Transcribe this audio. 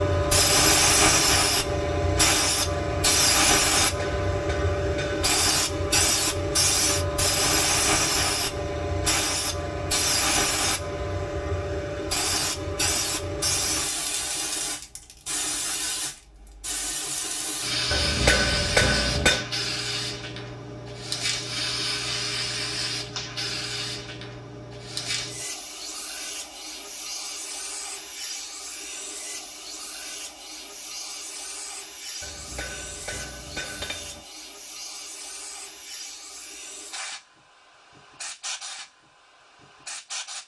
(no speech)